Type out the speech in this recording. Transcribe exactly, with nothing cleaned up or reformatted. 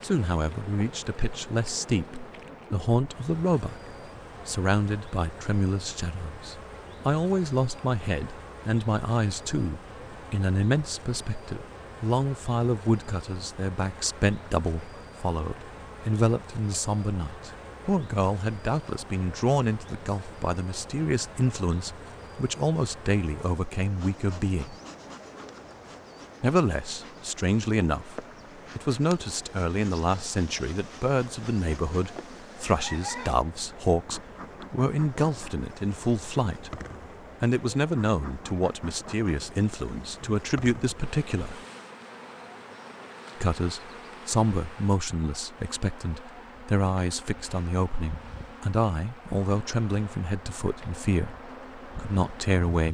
Soon, however, we reached a pitch less steep, the haunt of the roebuck, surrounded by tremulous shadows. I always lost my head, and my eyes too, in an immense perspective. A long file of woodcutters, their backs bent double, followed, enveloped in the sombre night. Poor girl had doubtless been drawn into the gulf by the mysterious influence which almost daily overcame weaker being. Nevertheless, strangely enough, it was noticed early in the last century that birds of the neighborhood, thrushes, doves, hawks, were engulfed in it in full flight, and it was never known to what mysterious influence to attribute this particular. Cutters, somber, motionless, expectant, their eyes fixed on the opening, and I, although trembling from head to foot in fear, could not tear away